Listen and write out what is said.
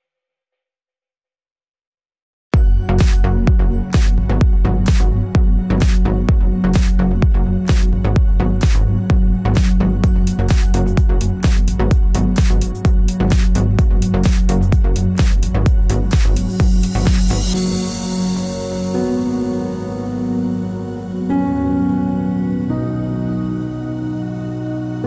(no speech)